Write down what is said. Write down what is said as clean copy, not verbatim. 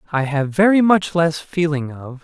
I have very much less feeling of